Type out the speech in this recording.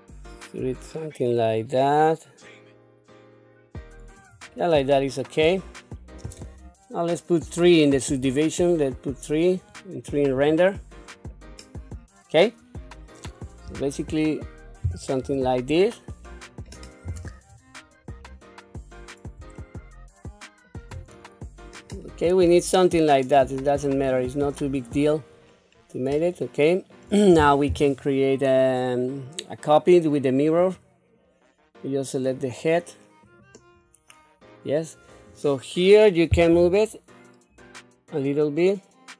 do it something like that. Yeah, like that is okay. Now let's put 3 in the subdivision. Let's put 3 and 3 in render. Okay, so basically something like this. Okay, we need something like that. It doesn't matter, it's not too big deal to make it. Okay, now we can create a copy with the mirror. We just select the head. Yes, so here you can move it a little bit